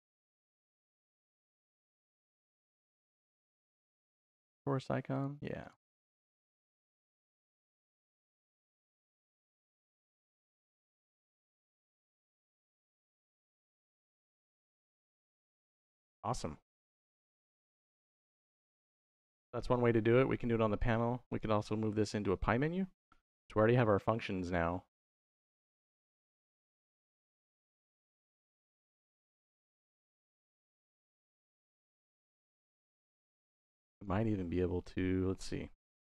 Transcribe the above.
Horse icon, yeah. Awesome. That's one way to do it. We can do it on the panel. We could also move this into a pie menu. So we already have our functions now. We might even be able to, let's see.